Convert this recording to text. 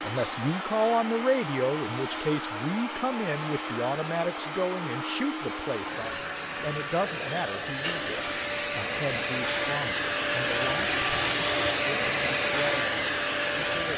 Unless you call on the radio, in which case we come in with the automatics going and shoot the place up, and it doesn't matter who you hit. A head grew stronger, and the last time he struck it, the flag went. He heard